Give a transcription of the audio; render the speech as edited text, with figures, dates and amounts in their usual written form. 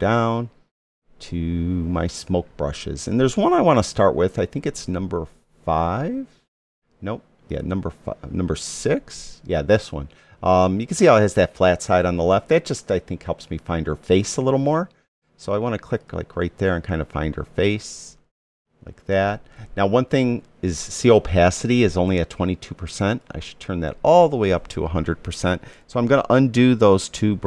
down to my smoke brushes. And there's one I want to start with. I think it's number 5. Nope. Yeah, number 6. Yeah, this one. You can see how it has that flat side on the left. That just, I think, helps me find her face a little more. So I want to click like right there and kind of find her face like that. Now, one thing is, see, opacity is only at 22%. I should turn that all the way up to 100%. So I'm going to undo those 2